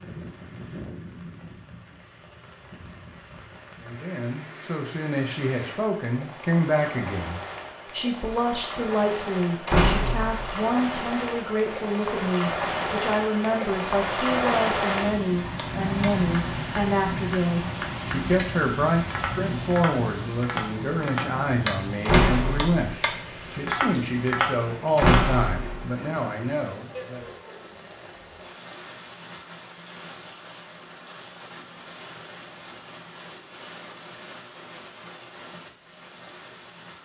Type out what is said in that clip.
And then, so soon as she had spoken, came back again. She blushed delightfully, and she cast one tenderly grateful look at me, which I remembered but too well for many and many an after day. She kept her bright, straightforward-looking, girlish eyes on me as we went. It seemed she did so all the time, but now I know that...